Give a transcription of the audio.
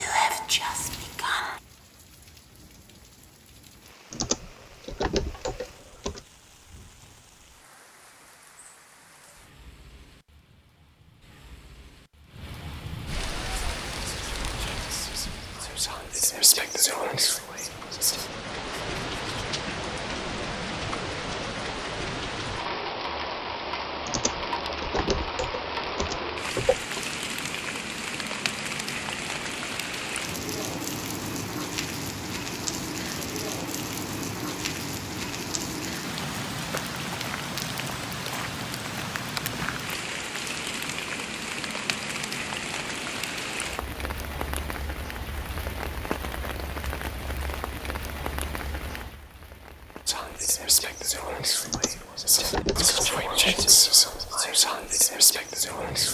You have just begun. Respect the zones. Respect the zones. Respect the zones.